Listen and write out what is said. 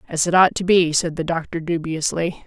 "As it ought to be," said the doctor dubiously.